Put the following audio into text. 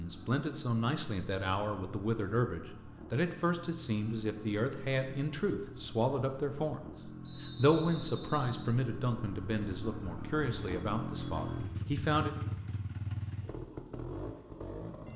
blended so nicely at that hour with the withered herbage that at first it seemed as if the earth had in truth swallowed up their forms, though when surprise permitted Duncan to bend his look more curiously about the spot, he found it